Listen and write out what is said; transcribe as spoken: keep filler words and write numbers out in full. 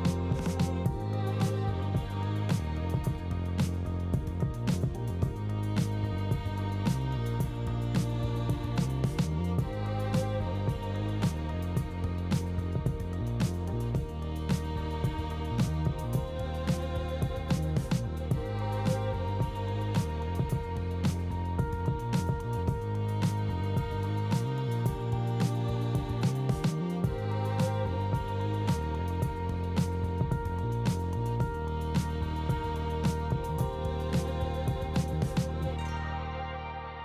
(no speech)